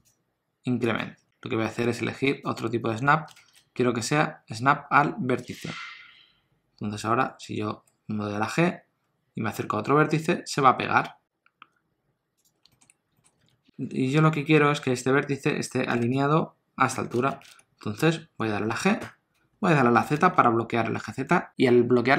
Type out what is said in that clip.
increment. Lo que voy a hacer es elegir otro tipo de snap. Quiero que sea snap al vértice. Entonces ahora, si yo me doy a la G y me acerco a otro vértice, se va a pegar. Y yo lo que quiero es que este vértice esté alineado a esta altura. Entonces voy a dar a la G, voy a dar a la Z para bloquear el eje Z, y al bloquear